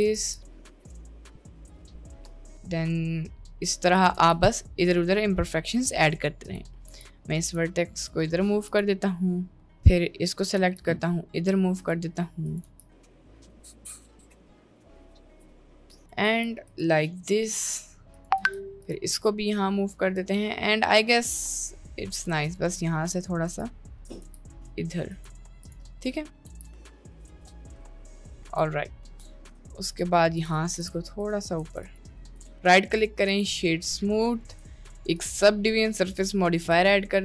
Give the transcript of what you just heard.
Then इस तरह आप बस इधर उधर इम्परफेक्शंस ऐड करते रहें। मैं इस वर्टेक्स को इधर मूव कर देता हूँ, फिर इसको सेलेक्ट करता हूँ, इधर मूव कर देता हूँ एंड लाइक दिस, फिर इसको भी यहाँ मूव कर देते हैं and I guess it's nice. बस यहाँ से थोड़ा सा इधर, ठीक है, ऑलराइट। उसके बाद यहाँ से इसको थोड़ा सा ऊपर, राइट क्लिक करें, शेड स्मूथ, एक sub division surface modifier add कर